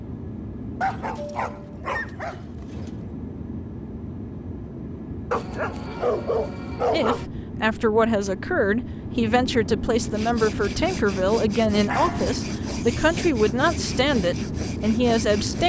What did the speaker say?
If, after what has occurred, he ventured to place the member for Tankerville again in office, the country would not stand it, and he has abstained